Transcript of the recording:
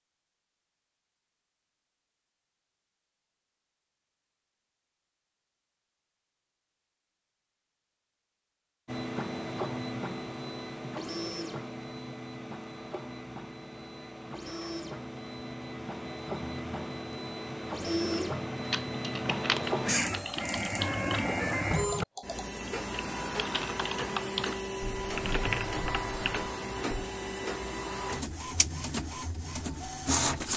(no speech)